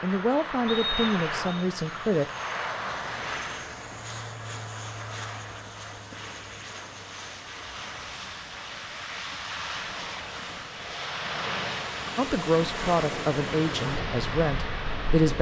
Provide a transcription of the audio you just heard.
in the well-founded opinion of some recent critics, not the gross product of an agent as rent, it is